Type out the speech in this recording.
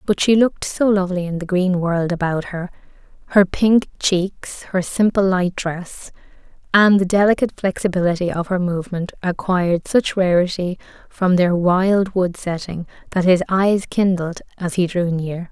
but she looked so lovely in the green world about her. Her pink cheeks, her simple light dress, and the delicate flexibility of her movement acquired such rarity from their wild wood setting that his eyes kindled as he drew near.